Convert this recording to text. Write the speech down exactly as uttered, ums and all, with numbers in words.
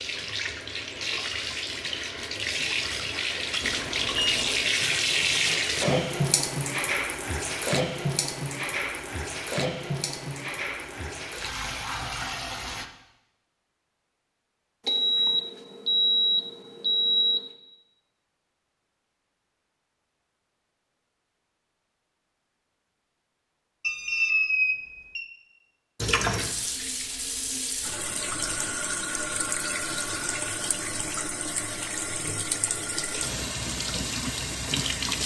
(no speech)